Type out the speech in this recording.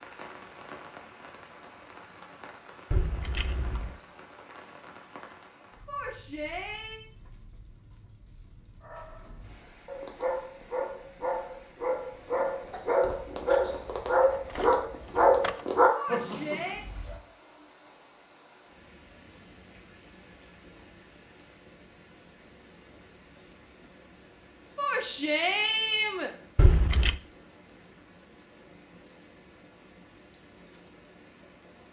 Shane! Shane! For shame!